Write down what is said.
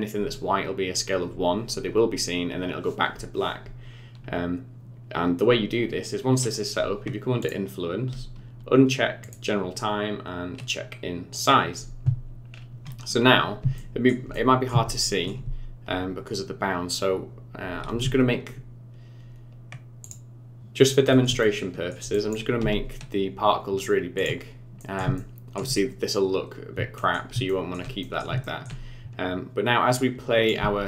Anything that's white will be a scale of 1, so they will be seen, and then it'll go back to black. And the way you do this is, once this is set up, if you come under influence, uncheck general time and check in size. So now it might be hard to see because of the bounds. So I'm just going to make, just for demonstration purposes, I'm just going to make the particles really big. Obviously this will look a bit crap, so you won't want to keep that like that. But now as we play our